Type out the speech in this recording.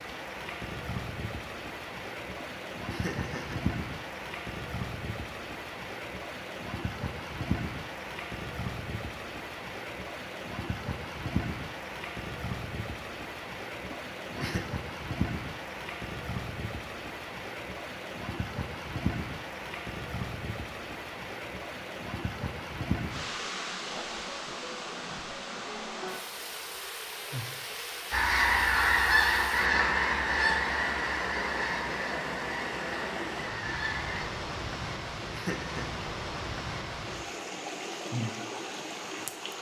(no speech)